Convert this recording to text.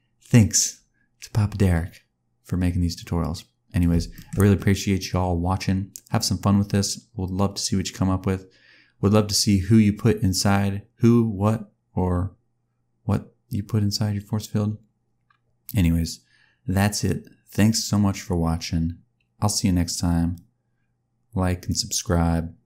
Thanks to Papa Derek for making these tutorials. Anyways, I really appreciate y'all watching. Have some fun with this. Would love to see what you come up with. Would love to see who you put inside, who, what, or what you put inside your force field. Anyways, that's it. Thanks so much for watching. I'll see you next time. Like and subscribe.